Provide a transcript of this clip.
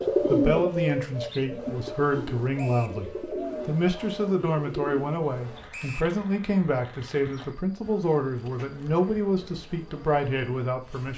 The bell of the entrance gate was heard to ring loudly. The mistress of the dormitory went away, and presently came back to say that the principal's orders were that nobody was to speak to Brighthead without permission.